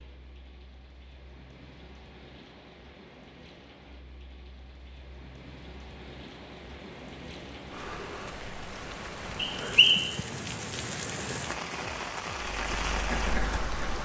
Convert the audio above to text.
(no speech)